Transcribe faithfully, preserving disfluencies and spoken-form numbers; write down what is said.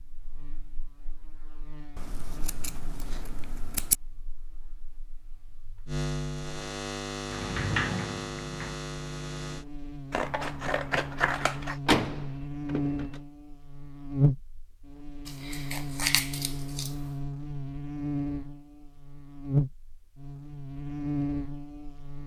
(no speech)